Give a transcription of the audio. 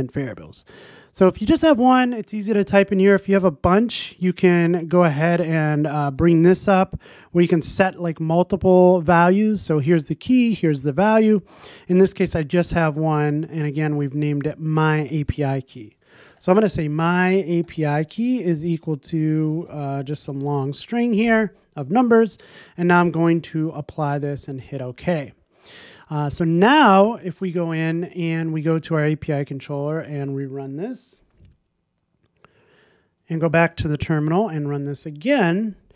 variables. So if you just have one, it's easy to type in here. If you have a bunch, you can go ahead and bring this up where you can set like multiple values. So here's the key, here's the value. In this case, I just have one. And again, we've named it my API key. So I'm going to say my API key is equal to just some long string here of numbers. And now I'm going to apply this and hit OK. So now if we go in and we go to our API controller and we run this and go back to the terminal and run this again,